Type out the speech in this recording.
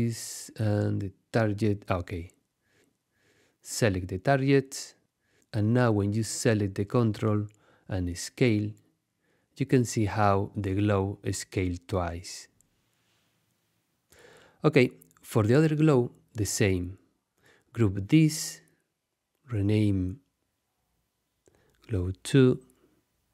and the target. Okay, select the target, and now when you select the control and scale, you can see how the glow scaled twice. Okay, for the other glow, the same. Group this, rename glow 2,